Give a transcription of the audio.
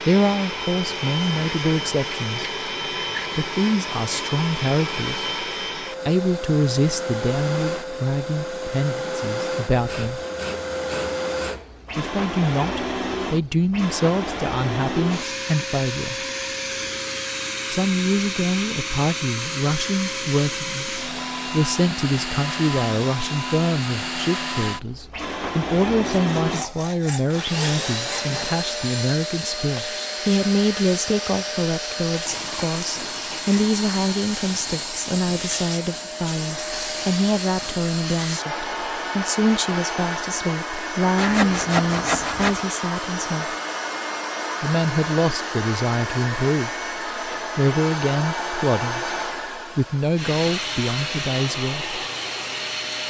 There are of course many notable exceptions, but these are strong characters, able to resist the downward dragging tendencies about them. If they do not, they doom themselves to unhappiness and failure. Some years ago a party of Russian workmen were sent to this country by a Russian firm of shipbuilders in order that they might acquire American methods and catch the American spirit. He had made mistake of electrodes, of course, and these were hanging from sticks on either side of the fire, and he had wrapped her in a blanket, and soon she was fast asleep, lying on his knees as he sat and smoked. The man had lost the desire to improve. We were again plodders, with no goal beyond the day's work.